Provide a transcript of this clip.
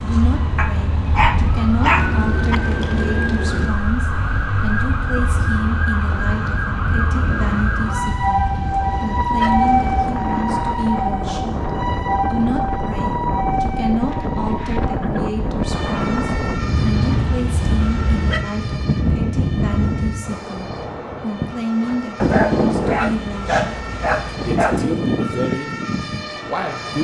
Do not pray. You cannot alter the Creator's plans, and you place Him in the light of a petty vanity seeker, claiming that He wants to be worshipped. Do not pray. You cannot alter the Creator's plans, and you place Him in the light of a petty vanity seeker, claiming that He wants to be worshipped. Why?